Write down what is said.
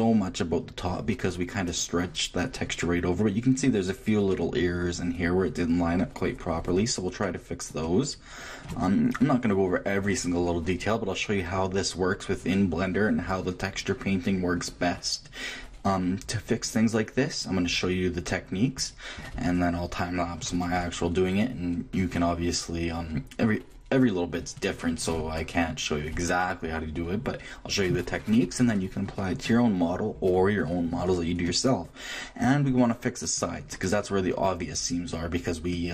so much about the top because we kind of stretched that texture right over, but you can see there's a few little errors in here where it didn't line up quite properly, so we'll try to fix those. I'm not going to go over every single little detail, but I'll show you how this works within Blender and how the texture painting works best. To fix things like this, I'm going to show you the techniques, and then I'll time-lapse my actual doing it, and you can obviously, every little bit's different, so I can't show you exactly how to do it, but I'll show you the techniques, and then you can apply it to your own model or your own models that you do yourself. And we want to fix the sides, because that's where the obvious seams are, because we